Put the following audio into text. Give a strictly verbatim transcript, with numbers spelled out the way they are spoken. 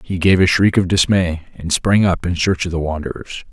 He gave a shriek of dismay and sprang up in search of the wanderers.